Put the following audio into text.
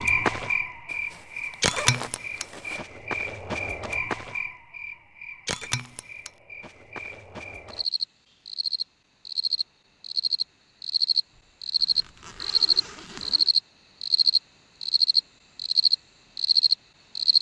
(no speech)